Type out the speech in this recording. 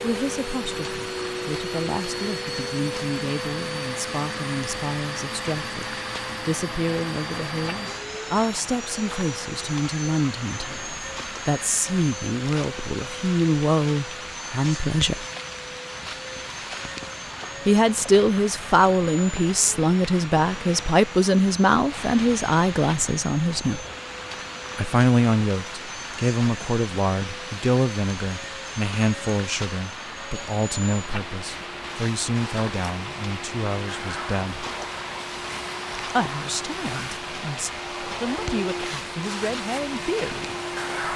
With this apostrophe, they took a last look at the glinting gable and sparkling spires of Stratford, disappearing over the hill. Our steps and faces turned to London town, that seething whirlpool of human woe and pleasure. He had still his fowling piece slung at his back, his pipe was in his mouth, and his eyeglasses on his nose. I finally unyoked, gave him a quart of lard, a gill of vinegar, and a handful of sugar, but all to no purpose, for he soon fell down, and in 2 hours was dead. I understand, I said. The monkey you account for his red hair and beard.